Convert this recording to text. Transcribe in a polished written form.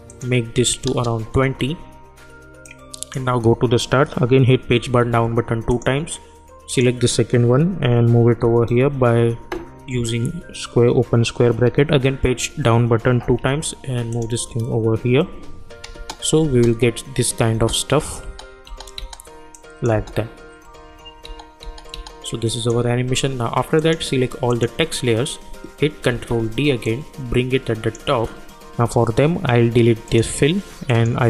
make this to around 20, and now go to the start. Again hit page bar down button 2 times, select the second one and move it over here by using open square bracket. Again page down button 2 times and move this thing over here. So we will get this kind of stuff like that. So this is our animation. Now after that, select all the text layers, hit Ctrl D again, bring it at the top. Now for them I'll delete this fill and I'll